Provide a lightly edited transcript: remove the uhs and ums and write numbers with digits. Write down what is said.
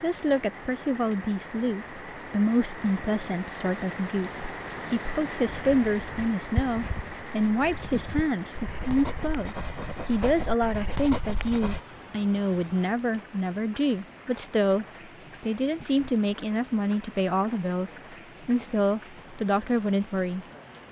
Just look at Percival B's Luke, a most unpleasant sort of goop. He pokes his fingers in his nose and wipes his hands with plain clothes. He does a lot of things that you, I know, would never do. But still, they didn't seem to make enough money to pay all the bills, and still, the doctor wouldn't worry.